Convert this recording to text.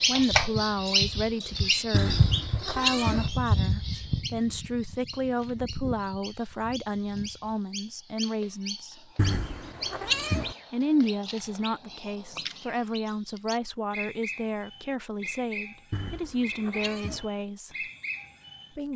When the pullao is ready to be served, pile on a platter, then strew thickly over the pullao the fried onions, almonds, and raisins. In India this is not the case, for every ounce of rice water is there carefully saved. It is used in various ways.